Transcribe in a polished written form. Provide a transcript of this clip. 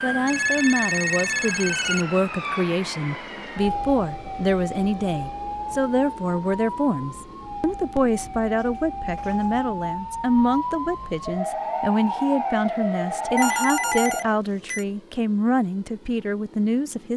But as though matter was produced in the work of creation, before there was any day, so therefore were there forms. The boy spied out a woodpecker in the meadowlands among the wood pigeons, and when he had found her nest in a half-dead alder tree, came running to Peter with the news of his